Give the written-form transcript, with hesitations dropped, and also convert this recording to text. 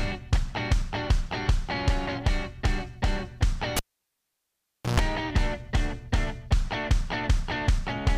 (no speech)